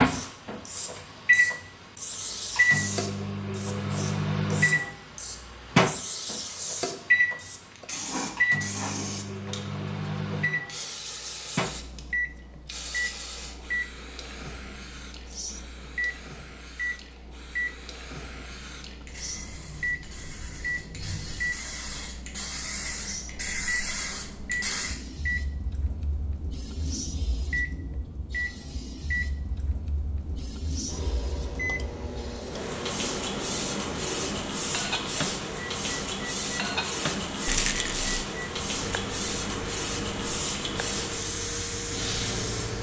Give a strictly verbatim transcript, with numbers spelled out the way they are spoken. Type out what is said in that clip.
(no speech)